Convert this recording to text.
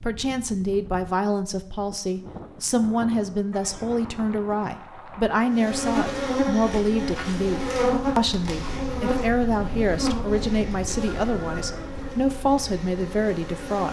Perchance indeed by violence of palsy, some one has been thus wholly turned awry, but I ne'er saw it, nor believed it can be. Caution thee, if e'er thou hearest originate my city otherwise, no falsehood may the verity defraud.